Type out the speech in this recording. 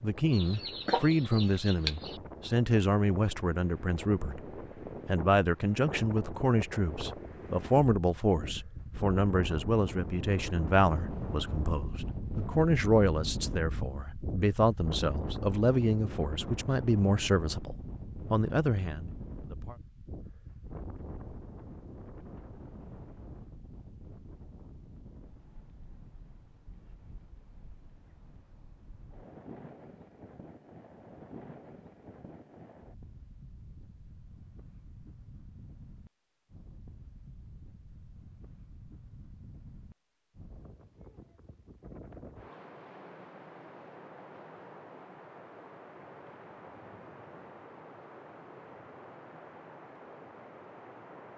The king, freed from this enemy, sent his army westward under Prince Rupert, and by their conjunction with the Cornish troops, a formidable force, for numbers as well as reputation and valor, was composed. The Cornish royalists, therefore, bethought themselves of levying a force which might be more serviceable. On the other hand,